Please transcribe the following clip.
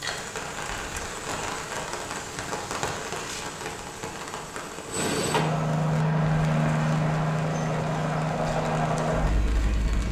(no speech)